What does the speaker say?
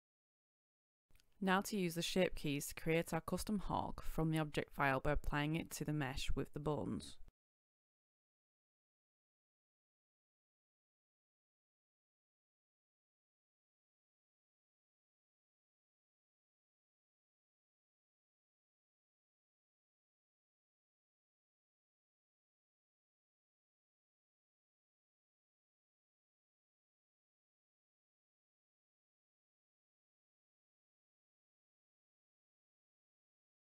Now to use the shape keys to create our custom hawk from the object file by applying it to the mesh with the buttons.